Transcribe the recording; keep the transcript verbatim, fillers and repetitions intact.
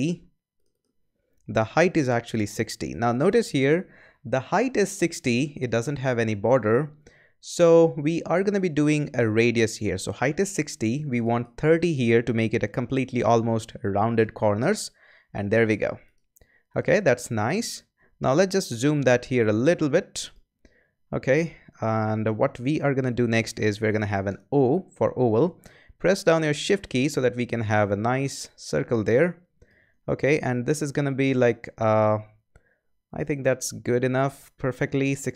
the height is actually sixty. Now notice here, the height is sixty, it doesn't have any border. So we are going to be doing a radius here. So height is sixty, we want thirty here to make it a completely almost rounded corners. And there we go. Okay, that's nice. Now let's just zoom that here a little bit. Okay, and what we are going to do next is we're going to have an O for oval. Press down your shift key so that we can have a nice circle there. Okay, and this is going to be like, uh, I think that's good enough, perfectly